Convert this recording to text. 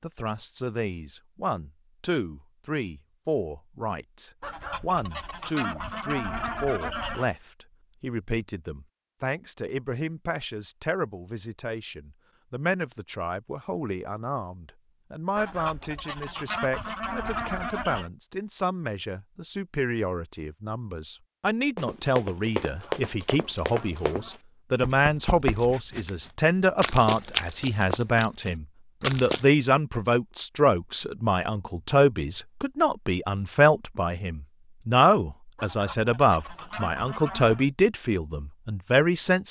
The thrusts are these: 1, 2, 3, 4, right. 1, 2, 3, 4, left. He repeated them. Thanks to Ibrahim Pasha's terrible visitation, the men of the tribe were wholly unarmed, and my advantage in this respect might have counterbalanced in some measure the superiority of numbers. I need not tell the reader, if he keeps a hobby horse, that a man's hobby horse is as tender a part as he has about him, and that these unprovoked strokes at my Uncle Toby's could not be unfelt by him. No, as I said above, my Uncle Toby did feel them, and very sensibly.